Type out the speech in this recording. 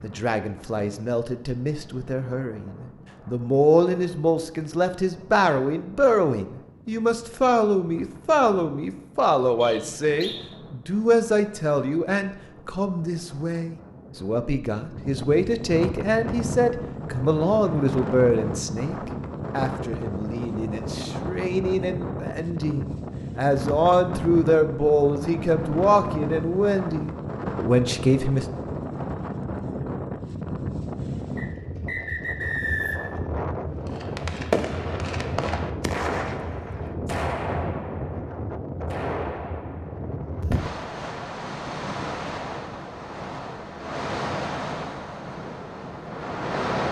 The dragonflies melted to mist with their hurrying. The mole in his moleskins left his burrowing. You must follow me, follow, I say. Do as I tell you, and come this way. So up he got, his way to take, and he said, Come along, little bird and snake. After him leaning and straining and bending, as on through their boles he kept walking and wending. The wench gave him a...